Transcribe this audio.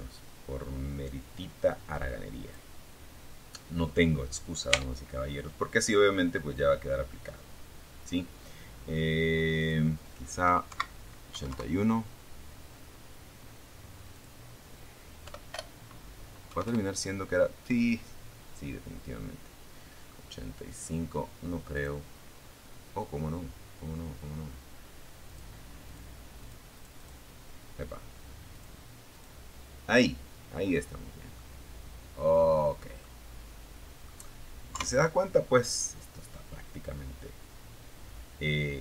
por meritita haraganería. No tengo excusa, damas y caballeros, porque así obviamente pues ya va a quedar aplicado, ¿sí? Quizá 81 va a terminar siendo que era sí, definitivamente 85, no creo. Oh, cómo no. Epa. Ahí estamos bien. Ok. Si se da cuenta, pues esto está prácticamente